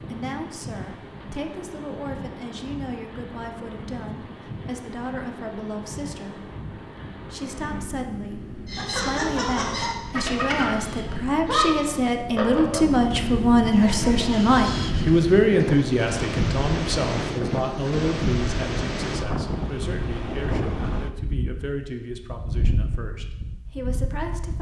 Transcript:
And now, sir, take this little orphan as you know your good wife would have done, as the daughter of her beloved sister." She stopped suddenly, slightly abashed, as she realized that perhaps she had said a little too much for one in her station in life. He was very enthusiastic, and Tom himself was not a little pleased at his success. But certainly, the heirship proved to be a very dubious proposition at first. He was surprised to